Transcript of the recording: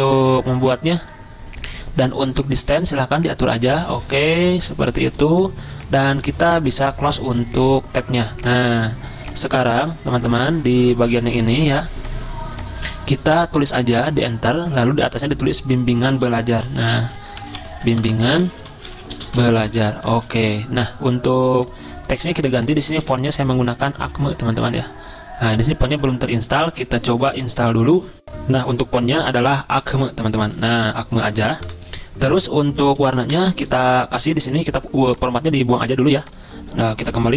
untuk membuatnya. Dan untuk distance silahkan diatur aja. Oke, seperti itu. Dan kita bisa close untuk tabnya. Nah, sekarang teman-teman di bagian yang ini ya, kita tulis aja di enter, lalu di atasnya ditulis bimbingan belajar. Nah, bimbingan belajar. Oke. Nah, untuk teksnya kita ganti. Di sini fontnya saya menggunakan Acme teman-teman ya. Nah, di sini fontnya belum terinstall, kita coba install dulu. Nah, untuk fontnya adalah Acme teman-teman. Nah, Acme aja. Terus untuk warnanya kita kasih di sini, kita formatnya dibuang aja dulu ya. Nah, kita kembali